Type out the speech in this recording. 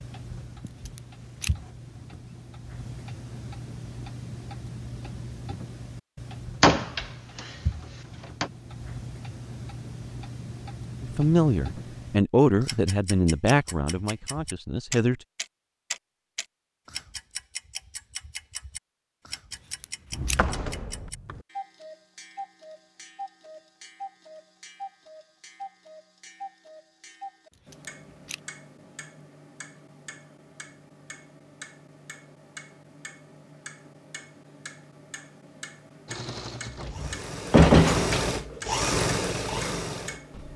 Familiar, an odor that had been in the background of my consciousness hitherto.